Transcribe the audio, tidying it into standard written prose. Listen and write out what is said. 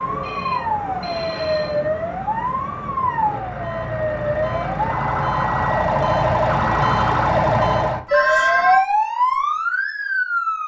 (no speech)